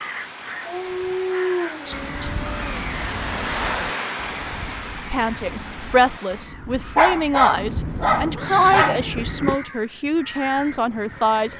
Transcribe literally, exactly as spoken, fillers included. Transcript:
Panting, breathless, with flaming eyes, and cried as she smote her huge hands on her thighs